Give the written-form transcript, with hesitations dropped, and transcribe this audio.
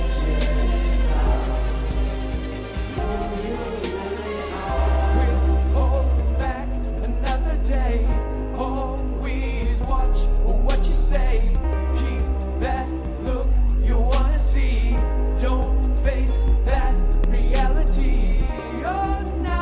(no speech)